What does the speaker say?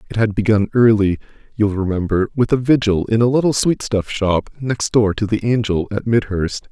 It had begun early, you'll remember, with a vigil in a little sweetstuff shop next door to the Angel at Midhurst.